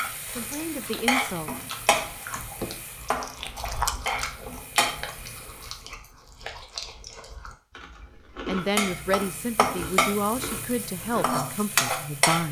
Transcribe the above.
range of the insult. And then with ready sympathy would do all she could to help and comfort and advise.